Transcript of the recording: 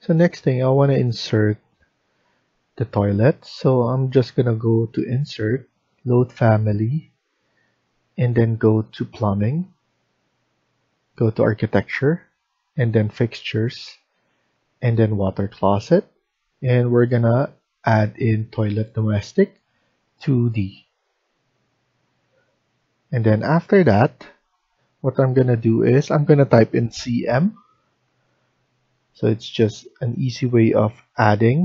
So next thing, I want to insert the toilet. So I'm just going to go to Insert, Load Family, and then go to Plumbing, go to Architecture, and then Fixtures, and then Water Closet. And we're going to add in Toilet Domestic 2D. And then after that, what I'm going to do is I'm going to type in CM. So it's just an easy way of adding